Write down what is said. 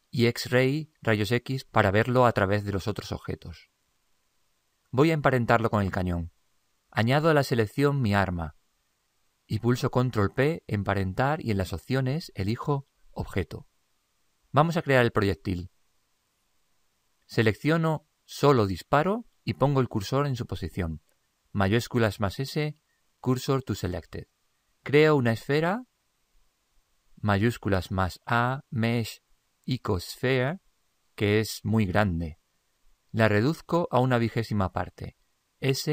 y X-ray, rayos X, para verlo a través de los otros objetos. Voy a emparentarlo con el cañón. Añado a la selección mi arma y pulso Control P, emparentar, y en las opciones elijo objeto. Vamos a crear el proyectil. Selecciono solo disparo y pongo el cursor en su posición. Mayúsculas +S, cursor to selected. Creo una esfera, mayúsculas +A, mesh, icosphere, que es muy grande. La reduzco a 1/20 parte. S